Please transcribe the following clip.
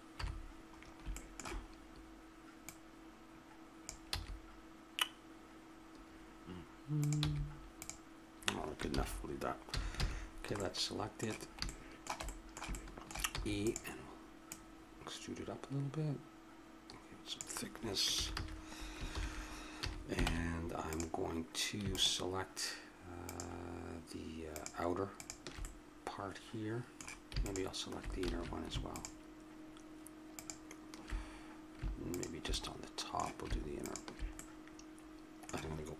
Oh, good enough. We'll leave that. Okay, let's select it. E, and we'll extrude it up a little bit. Give it some thickness. And I'm going to select the outer part here. Maybe I'll select the inner one as well. Maybe just on the top we'll do the inner. I'm going to go